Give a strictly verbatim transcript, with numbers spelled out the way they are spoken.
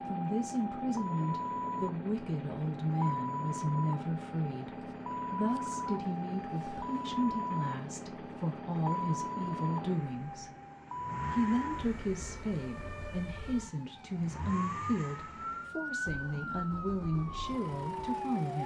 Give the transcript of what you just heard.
From this imprisonment, the wicked old man was never freed. Thus did he meet with punishment at last for all his evil doings. He then took his spade and hastened to his own field, forcing the unwilling Shiro to follow him.